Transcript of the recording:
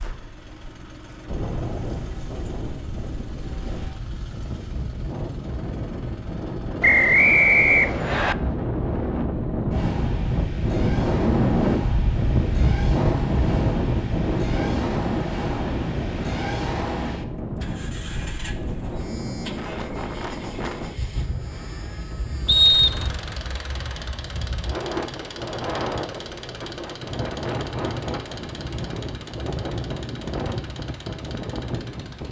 (no speech)